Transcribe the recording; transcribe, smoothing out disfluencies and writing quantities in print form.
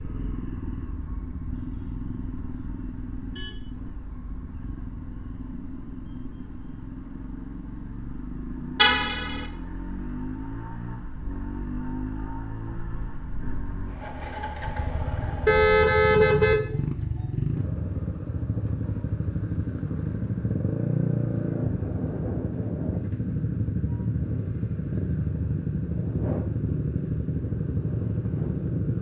(no speech)